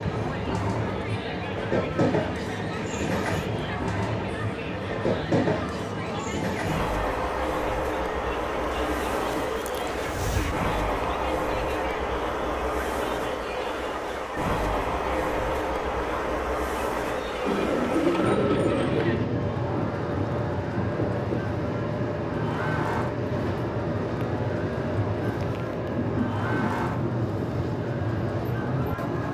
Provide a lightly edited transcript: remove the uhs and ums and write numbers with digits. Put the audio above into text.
(no speech)